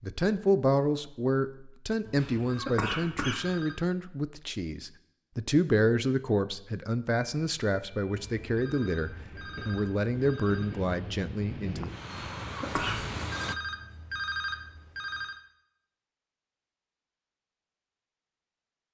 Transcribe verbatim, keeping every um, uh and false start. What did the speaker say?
The ten full bottles were ten empty ones by the time Truchen returned with the cheese. The two bearers of the corpse had unfastened the straps by which they carried the litter and were letting their burden glide gently into them.